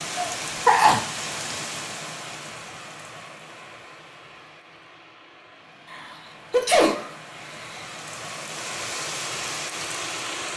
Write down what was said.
(no speech)